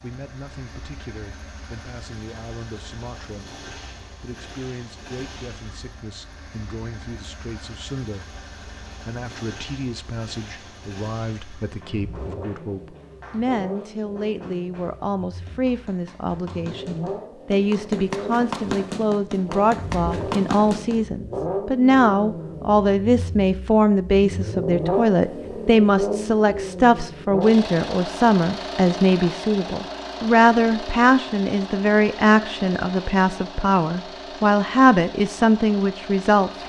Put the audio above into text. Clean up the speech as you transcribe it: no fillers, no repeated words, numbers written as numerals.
We met nothing particular in passing the island of Sumatra, but experienced great death and sickness in going through the Straits of Sunda, and after a tedious passage arrived at the Cape of Good Hope. Men, till lately, were almost free from this obligation. They used to be constantly clothed in broadcloth in all seasons. But now, although this may form the basis of their toilet, they must select stuffs for winter or summer as may be suitable. Rather, passion is the very action of the passive power, while habit is something which results